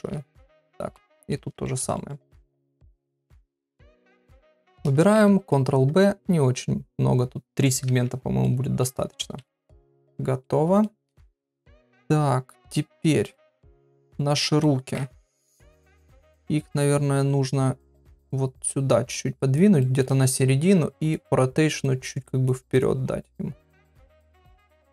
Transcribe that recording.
большое. Так, и тут то же самое. Выбираем Ctrl-B, не очень много, тут 3 сегмента, по-моему, будет достаточно. Готово. Так, теперь наши руки. Их, наверное, нужно вот сюда чуть-чуть подвинуть, где-то на середину, и по ротейшну чуть как бы вперед дать им.